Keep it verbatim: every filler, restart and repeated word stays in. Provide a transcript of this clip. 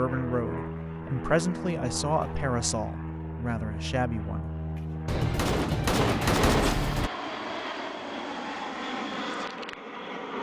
urban road, and presently I saw a parasol, rather a shabby one.